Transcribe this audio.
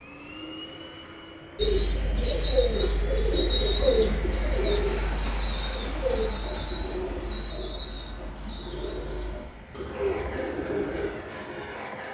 (no speech)